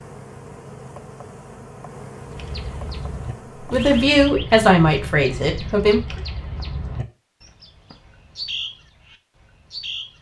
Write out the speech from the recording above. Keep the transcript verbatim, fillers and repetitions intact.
With a view, as I might phrase it, of imp-